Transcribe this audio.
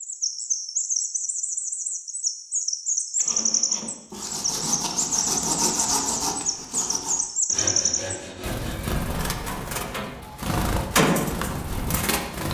(no speech)